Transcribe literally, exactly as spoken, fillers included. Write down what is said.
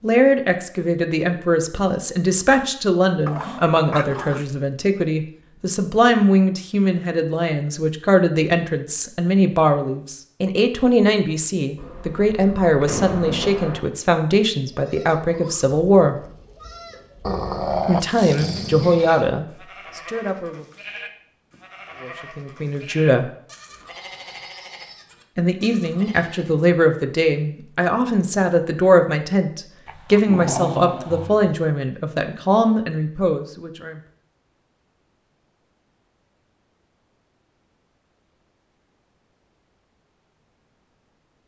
Layard excavated the emperor's palace and dispatched to London, among other treasures of antiquity, the sublime winged human-headed lions which guarded the entrance, and many bas-reliefs. In eight twenty-nine B C, the great empire was suddenly shaken to its foundations by the outbreak of civil war. In time, Jehoiada stood up a worshipping Queen of Judah. In the evening, after the labor of the day, I often sat at the door of my tent, giving myself up to the full enjoyment of that calm and repose which are